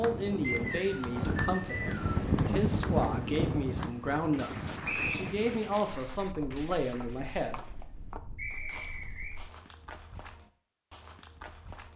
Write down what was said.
Old Indian bade me to come to him. His squaw gave me some ground nuts. She gave me also something to lay under my head.